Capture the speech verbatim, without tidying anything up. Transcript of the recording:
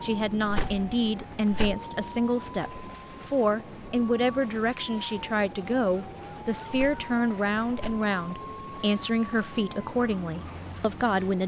She had not, indeed, advanced a single step, for, in whatever direction she tried to go, the sphere turned round and round, answering her feet accordingly. Of God when the